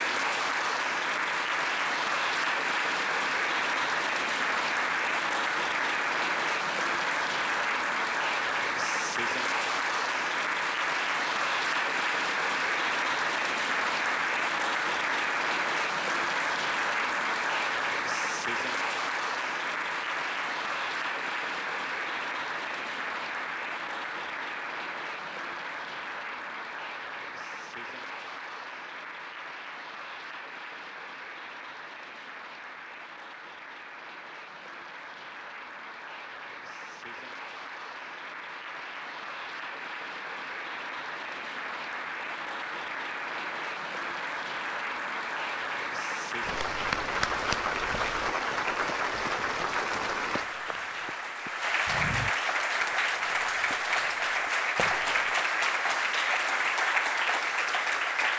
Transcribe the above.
(no speech)